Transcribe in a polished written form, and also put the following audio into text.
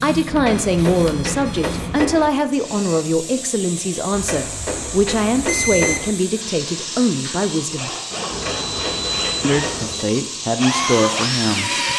I decline saying more on the subject until I have the honor of Your Excellency's answer, which I am persuaded can be dictated only by wisdom. What fate had in store for him?